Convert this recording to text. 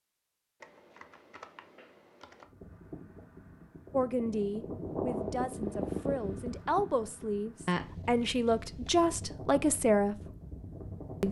Organdy, with dozens of frills and elbow sleeves, and she looked just like a seraph.